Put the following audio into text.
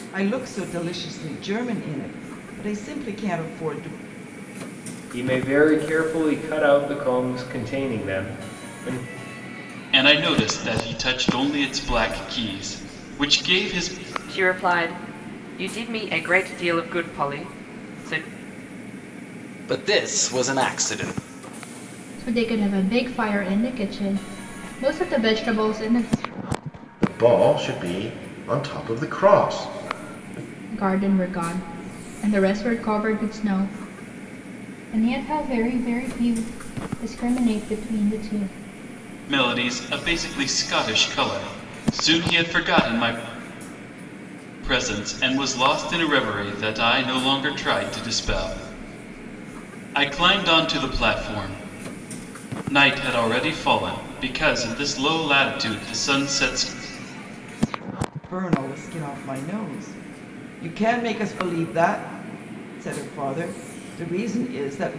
I look so deliciously German in it, but I simply can't afford to. You may very carefully cut out the combs containing them. And I noticed that he touched only its black keys, which gave his... She replied, "You did me a great deal of good, Polly. So..." But this was an accident. So they could have a big fire in the kitchen. Most of the vegetables in the ball should be on top of the cross. The garden were gone, and the rest were covered with snow. And yet how very, very few discriminate between the two. Melodies, a basically Scottish color. Soon he had forgotten my presence and was lost in a reverie that I no longer tried to dispel. I climbed onto the platform. Night had already fallen. Because of this low latitude, the sun sets... Burn all the skin off my nose. You can't make us believe that, said her father. The reason is that